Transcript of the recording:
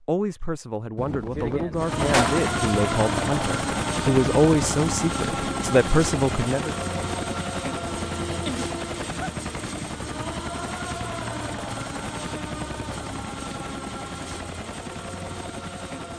Always Percival had wondered what the little dark man did whom they called the Hunter, who was always so secret, so that Percival could never...